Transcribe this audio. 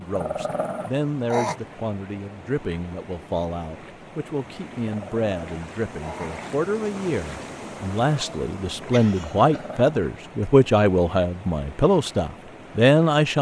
roast. Then there's the quantity of dripping that will fall out, which will keep me in bread and dripping for a quarter of a year. And lastly, the splendid white feathers with which I will have my pillow stuffed. Then I shall